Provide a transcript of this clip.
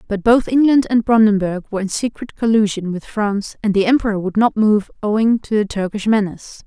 But both England and Brandenburg were in secret collusion with France, and the emperor would not move owing to the Turkish menace.